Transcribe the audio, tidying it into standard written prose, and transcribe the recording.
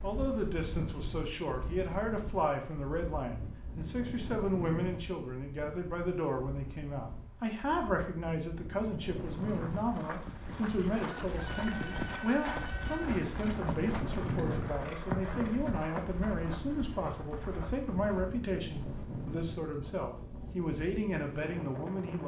Although the distance was so short, he had hired a fly from the Red Lion, and 6 or 7 women and children had gathered by the door when they came out. I have recognized that the cousinship was merely nominal, since we met as total strangers. Well, somebody has sent them baseless reports about us, and they say you and I ought to marry as soon as possible for the sake of my reputation. This sort himself. He was aiding and abetting the woman he